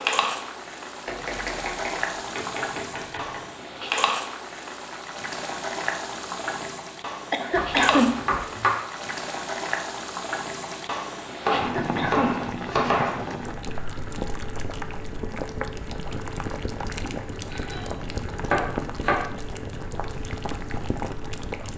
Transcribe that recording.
(no speech)